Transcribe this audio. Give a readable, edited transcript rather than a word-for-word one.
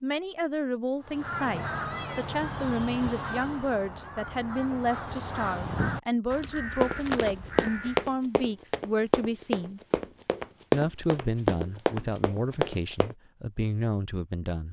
Many other revolting sights, such as the remains of young birds that had been left to starve, and birds with broken legs and deformed beaks, were to be seen. Enough to have been done without the mortification of being known to have been done.